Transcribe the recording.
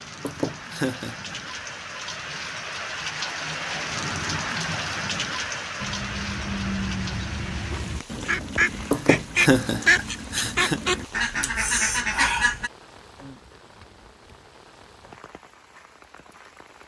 (no speech)